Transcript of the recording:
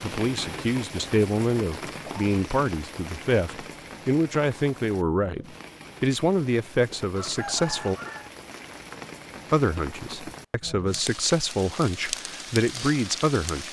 The police accused the stablemen of being parties to the theft, in which I think they were right. It is one of the effects of a successful hunch that it breeds other hunches.